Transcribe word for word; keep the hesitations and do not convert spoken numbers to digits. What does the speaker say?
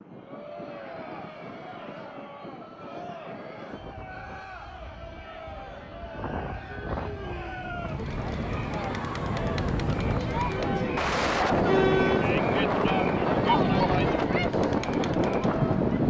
(no speech)